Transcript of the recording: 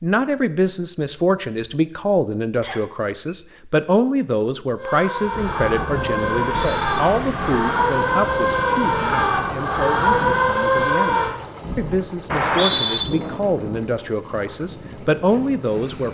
Not every business misfortune is to be called an industrial crisis, but only those where prices and credit are generally depressed. All the food goes up this tube now, and so into the stomach of the animal. Every business misfortune is to be called an industrial crisis, but only those where